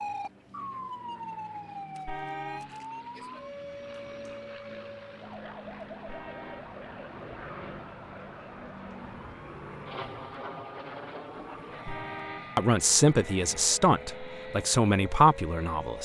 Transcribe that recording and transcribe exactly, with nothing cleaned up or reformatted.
Runs sympathy as a stunt, like so many popular novelists.